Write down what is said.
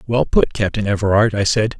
"Well put, Captain Everard," I said.